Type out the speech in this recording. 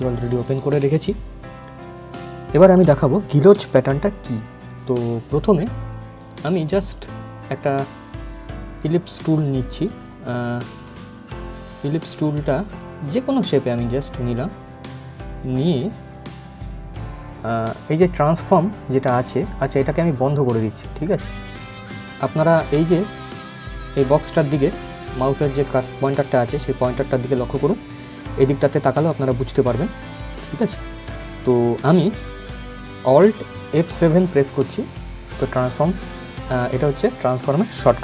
Already open করে রেখেছি। এবার আমি দেখাবো গিলোচ প্যাটার্নটা কি। তো প্রথমে আমি জাস্ট একটা ইলিপস টুল নিচ্ছি। ইলিপস টুলটা যে কোনো শেপে আমি জাস্ট নিলাম, নিয়ে এই যে ট্রান্সফর্ম যেটা আছে, আচ্ছা এটাকে আমি বন্ধ করে দিচ্ছি, ঠিক আছে। আপনারা এই যে এই বক্সটার দিকে মাউসের যে পয়েন্টারটা আছে সেই পয়েন্টারটার দিকে লক্ষ্য করুন, এই দিকটাতে তাকালেও আপনারা বুঝতে পারবেন, ঠিক আছে। তো আমি Alt F7 প্রেস করছি। তো ট্রান্সফর্ম, এটা হচ্ছে ট্রান্সফর্মের শর্টকাট।